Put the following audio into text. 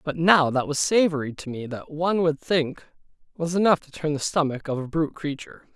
But now that was savory to me that one would think was enough to turn the stomach of a brute creature.